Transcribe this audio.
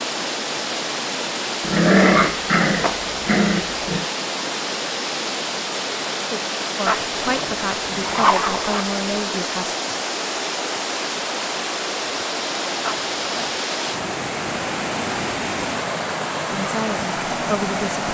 The port quite forgot to be covered by Eleanor Navy custom. Anxiety over the disappearance